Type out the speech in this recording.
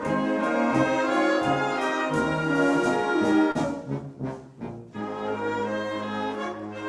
(no speech)